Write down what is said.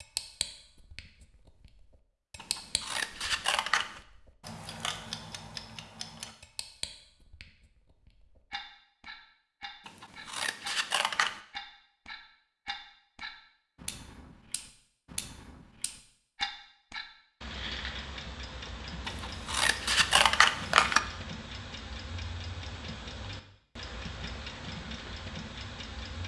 (no speech)